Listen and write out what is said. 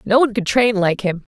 No one could train like him.